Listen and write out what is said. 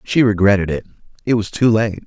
She regretted it. It was too late.